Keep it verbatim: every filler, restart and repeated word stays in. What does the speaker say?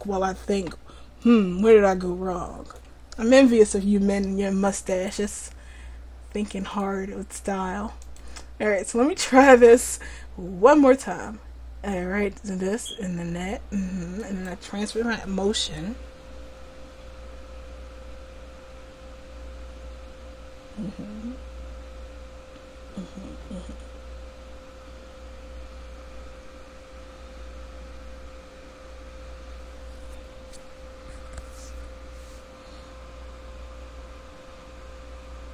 while I think, hmm, where did I go wrong? I'm envious of you men and your mustaches. Thinking hard with style. Alright, so let me try this one more time. Alright, so this and then that, mm-hmm, and then I transfer my emotion. Mm-hmm. Mm-hmm, mm-hmm.